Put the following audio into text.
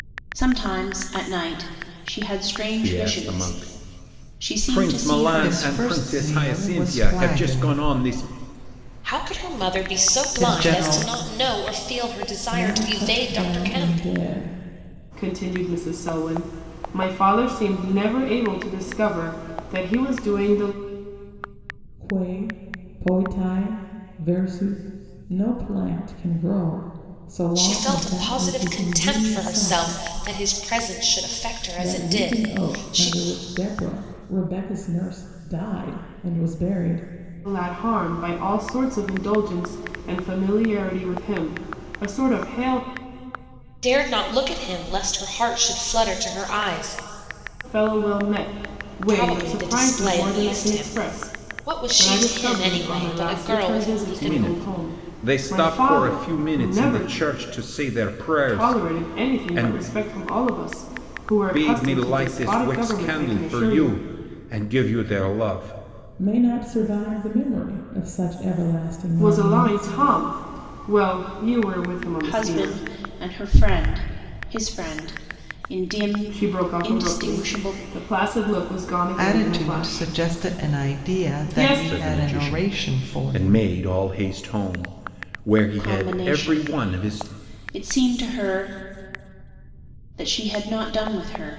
Sometimes, at night, she had strange visions. The monk. She seemed Prince Milan and Princess Hyacinthia have just gone on this... How could her mother be so blind as to not know or feel her desire to evade Dr. Kemp? Continued Mrs. Selwyn. My father seemed never able to discover that he was doing the... Que poetae versus no plant can grow. So she felt a positive contempt for herself that his presence should affect her as it did. Deborah, Rebecca's nurse, died and was buried. Lad harmed by all sorts of indulgence and familiarity with him, a sort of hail... Dared not look at him lest her heart should flutter to her eyes. Fellow well met, way that surprised me more than I can express. What was she to him anyway but a girl with whom They stopped for a few minutes in the church to say their prayers. Tolerated anything but respect from all of us, who were bade me light this wax candle for you, and give you their love. May not survive the memory of such everlasting. Was allowing Tom. Well, you were with him on the husband and her friend, his friend, in dim, she broke off indistinguishable. The placid look was gone again. Attitude suggested an idea that he had an oration for, and made all haste home, where he had every one of his... It seemed to her that she had not done with her.